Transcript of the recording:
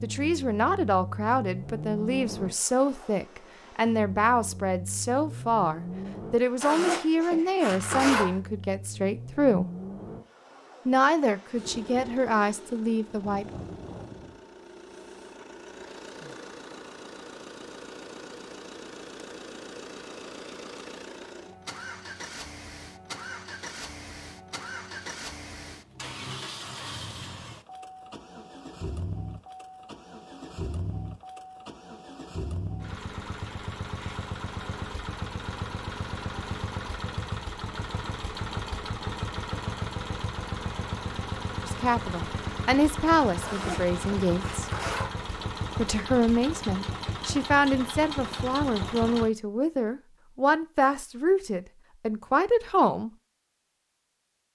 The trees were not at all crowded, but their leaves were so thick, and their boughs spread so far, that it was only here and there a sunbeam could get straight through. Neither could she get her eyes to leave the white one. Capital, and his palace with the brazen gates. But to her amazement, she found instead of a flower thrown away to wither, one fast rooted and quite at home.